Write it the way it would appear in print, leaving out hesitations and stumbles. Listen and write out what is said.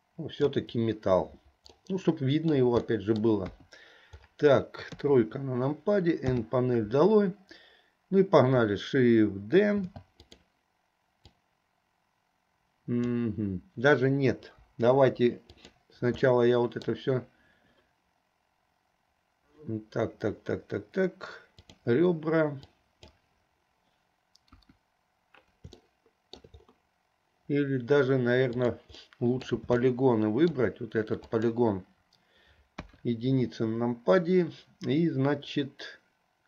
все-таки металл. Ну, чтобы видно его опять же было. Так, тройка на нампаде, N-панель долой. Ну и погнали. Shift-D. Даже нет. Давайте сначала я вот это все... Так. Ребра. Или даже, наверное, лучше полигоны выбрать. Вот этот полигон. Единица на нампаде. И, значит,